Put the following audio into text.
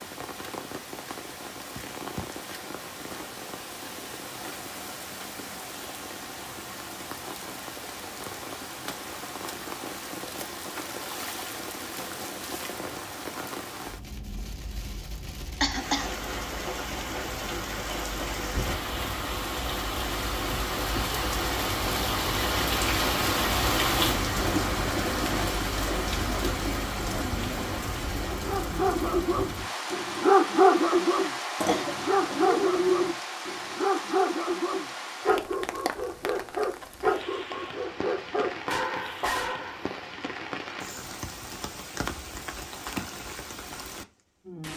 (no speech)